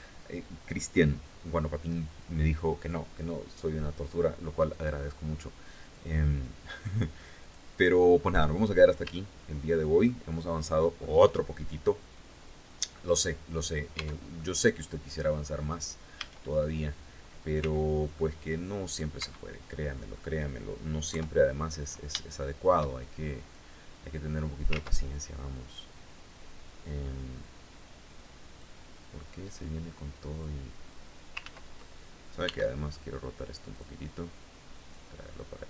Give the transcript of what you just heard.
Cristian, Guanopatín, me dijo que no soy una tortura, lo cual agradezco mucho. Pero pues nada, nos vamos a quedar hasta aquí el día de hoy. Hemos avanzado otro poquitito. Lo sé. Yo sé que usted quisiera avanzar más todavía, pero pues que no siempre se puede, créanmelo. No siempre además es adecuado. Hay que tener un poquito de paciencia, vamos. ¿Por qué se viene con todo? Y sabe que además quiero rotar esto un poquitito, traerlo para